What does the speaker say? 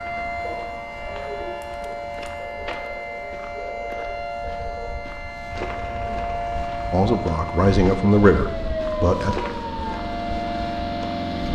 Walls of rock rising up from the river, but at